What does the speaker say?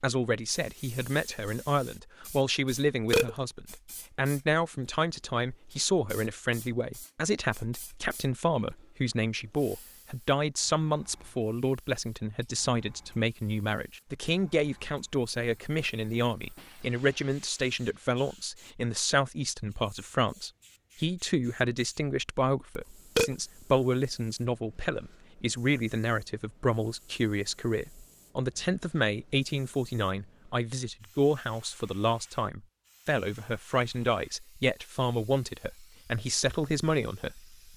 As already said, he had met her in Ireland while she was living with her husband, and now from time to time he saw her in a friendly way. As it happened, Captain Farmer, whose name she bore, had died some months before Lord Blessington had decided to make a new marriage. The king gave Count d'Orsay a commission in the army, in a regiment stationed at Valence, in the southeastern part of France. He too had a distinguished biographer, since Bulwer Lytton's novel Pelham is really the narrative of Brummell's curious career. On the 10th of May, 1849, I visited Gore House for the last time. Fell over her frightened eyes, yet Farmer wanted her, and he settled his money on her.